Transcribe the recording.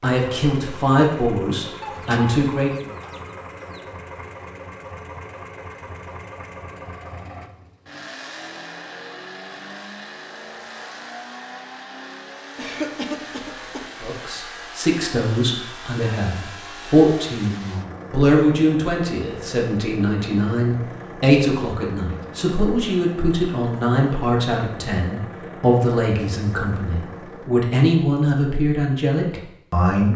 I have killed 5 boars and 2 great ducks, 6 does and a hen. 14. Palermo, June 20th, 1799, 8 o'clock at night. Suppose you had put it on 9 parts out of 10 of the ladies in company. Would any one have appeared angelic? Fine.